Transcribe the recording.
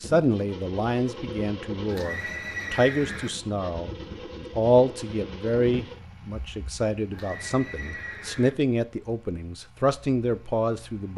Suddenly the lions began to roar, tigers to snarl, all to get very much excited about something, sniffing at the openings, thrusting their paws through the